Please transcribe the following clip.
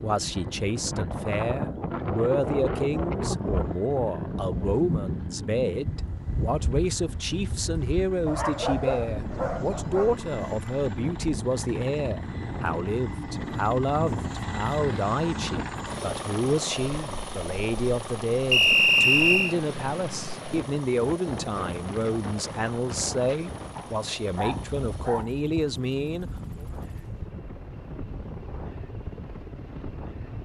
Was she chaste and fair, worthy a king's, or more a Roman's bed? What race of chiefs and heroes did she bear? What daughter of her beauties was the heir? How lived, how loved, how died she? But who was she, the lady of the dead, tombed in a palace? Even in the olden time, Rome's annals say. Was she a matron of Cornelia's mien,